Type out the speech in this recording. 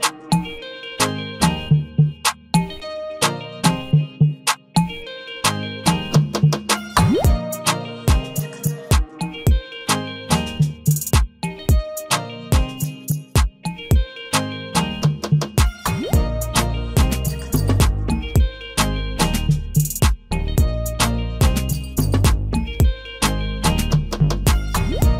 (no speech)